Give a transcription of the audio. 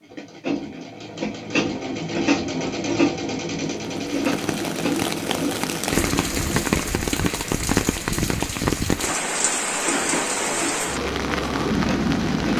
(no speech)